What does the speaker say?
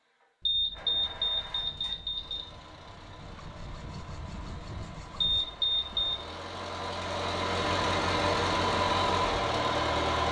(no speech)